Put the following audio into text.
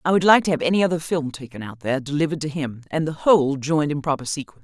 I would like to have any other film taken out there delivered to him, and the whole joined in proper sequence.